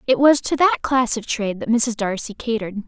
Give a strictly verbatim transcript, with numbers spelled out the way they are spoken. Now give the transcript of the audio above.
It was to that class of trade that Missus Darcy catered.